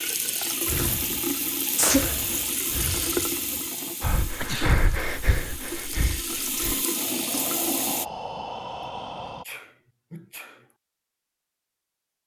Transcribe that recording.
(no speech)